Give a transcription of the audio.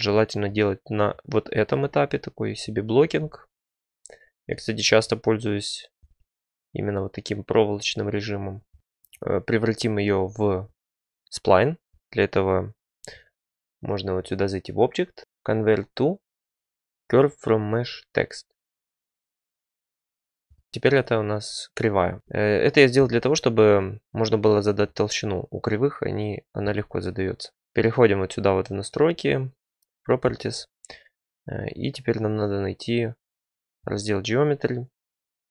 желательно делать на вот этом этапе такой себе блокинг. Я, кстати, часто пользуюсь именно вот таким проволочным режимом. Превратим ее в сплайн. Для этого можно вот сюда зайти в Object, Convert to Curve from Mesh Text. Теперь это у нас кривая. Это я сделал для того, чтобы можно было задать толщину. У кривых она легко задается. Переходим вот сюда вот в настройки, Properties. И теперь нам надо найти раздел Geometry.